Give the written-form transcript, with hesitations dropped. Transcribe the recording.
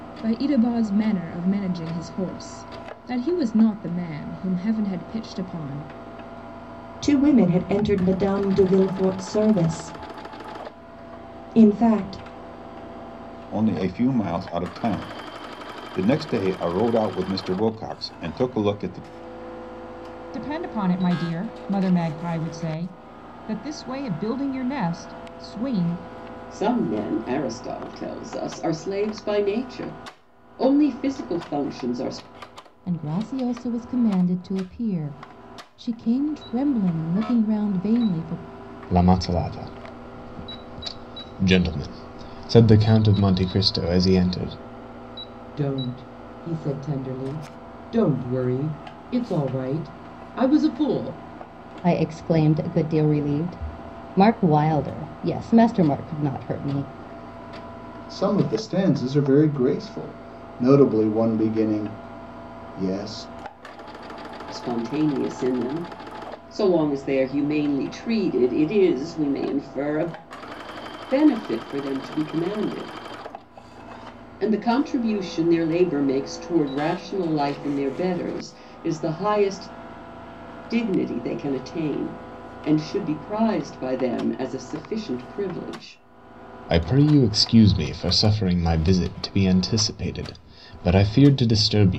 by Itobad's manner of managing his horse, that he was not the man whom heaven had pitched upon. 2 women had entered Madame de Villefort's service. In fact, only a few miles out of town. The next day I rode out with Mr. Wilcox and took a look at the... Depend upon it, my dear, Mother Magpie would say, that this way of building your nest, swinging... Some men, Aristotle tells us, are slaves by nature. Only physical functions are... And Graciosa was commanded to appear. She came trembling and looking round vainly for... L'Amontillata. Gentlemen, said the Count of Monte Cristo as he entered. Don't, he said tenderly. Don't worry. It's all right. I was a fool. I exclaimed, a good deal relieved. Mark Wilder. Yes, Master Mark could not hurt me. Some of the stanzas are very graceful, notably one beginning, yes. Spontaneous in them. So long as they are humanely treated, it is, we may infer, a benefit for them to be commanded. And the contribution their labor makes toward rational life in their betters is the highest dignity they can attain, and should be prized by them as a sufficient privilege. I pray you excuse me for suffering my visit to be anticipated, but I feared to disturb you.